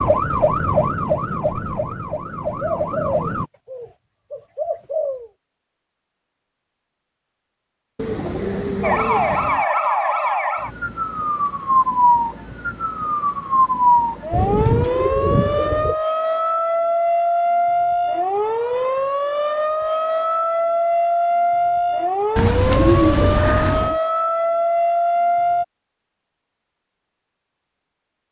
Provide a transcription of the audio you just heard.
(no speech)